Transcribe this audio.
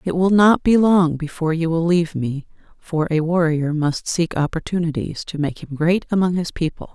It will not be long before you will leave me, for a warrior must seek opportunities to make him great among his people.